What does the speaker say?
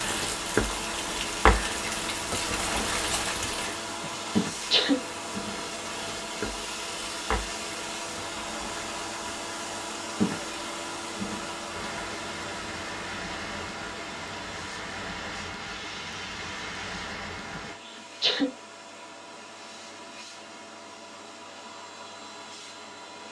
(no speech)